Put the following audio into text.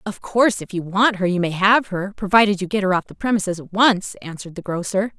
"Of course, if you want her, you may have her, provided you get her off the premises at once," answered the grocer.